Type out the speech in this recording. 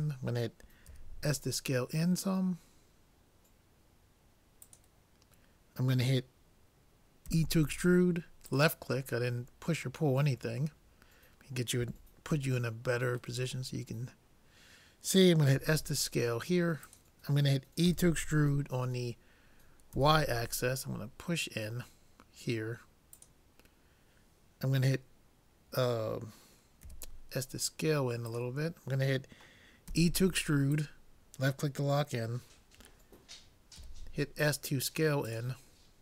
I'm going to hit S to scale in some. I'm going to hit E to extrude, left click. I didn't push or pull anything. Put you in a better position so you can see. I'm going to hit S to scale here. I'm going to hit E to extrude on the Y axis. I'm going to push in here. I'm going to hit S to scale in a little bit. I'm going to hit E to extrude, left click to lock in, hit S to scale in.